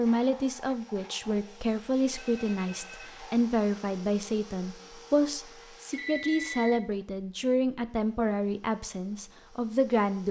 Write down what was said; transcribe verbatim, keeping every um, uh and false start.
formalities of which were carefully scrutinized and verified by Satan, was secretly celebrated during a temporary absence of the Grand